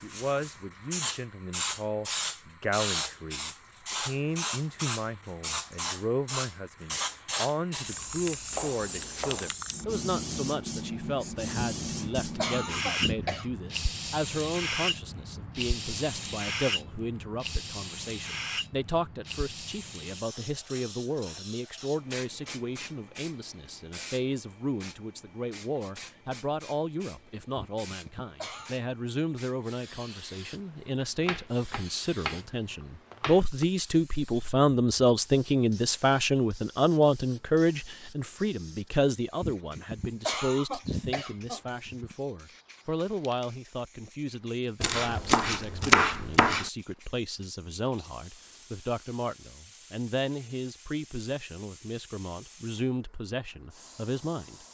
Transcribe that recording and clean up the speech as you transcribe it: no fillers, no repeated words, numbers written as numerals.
was what you gentlemen call gallantry, came into my home and drove my husband on to the cruel sword that killed him. It was not so much that she felt they had to be left together that made her do this, as her own consciousness of being possessed by a devil who interrupted conversation. They talked at first chiefly about the history of the world and the extraordinary situation of aimlessness in a phase of ruin to which the Great War had brought all Europe, if not all mankind. They had resumed their overnight conversation in a state of considerable tension. Both these two people found themselves thinking in this fashion with an unwonted courage and freedom because the other one had been disposed to think in this fashion before. For a little while he thought confusedly of the collapse of his expedition into the secret places of his own heart with Dr. Martineau, and then his prepossession with Miss Grammont resumed possession of his mind.